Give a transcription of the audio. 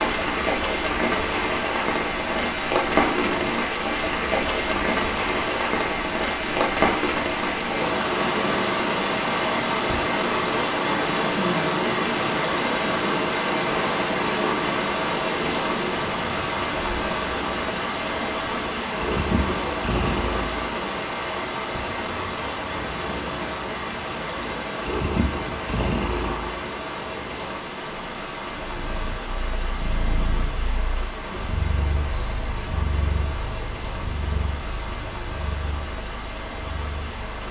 (no speech)